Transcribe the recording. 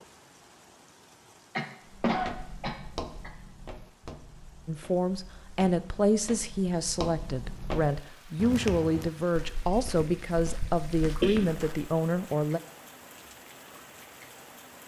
Forms and at places he has selected, rent usually diverge also because of the agreement that the owner or